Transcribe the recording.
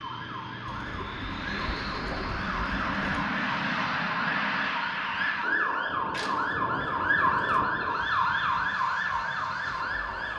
(no speech)